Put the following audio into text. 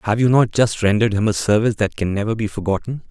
Have you not just rendered him a service that can never be forgotten?